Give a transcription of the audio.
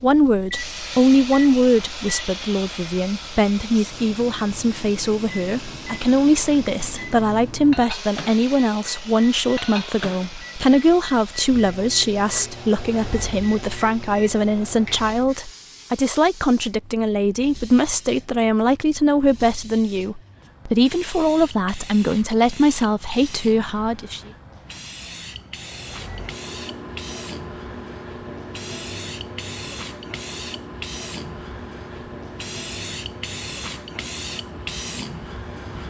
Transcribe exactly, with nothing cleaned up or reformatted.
One word, only one word, whispered Lord Vivian, bending his evil, handsome face over her. I can only say this, that I liked him better than anyone else one short month ago. Can a girl have two lovers? She asked, looking up at him with the frank eyes of an innocent child. I dislike contradicting a lady, but must state that I am likely to know her better than you. But even for all of that, I'm going to let myself hate her hard if she...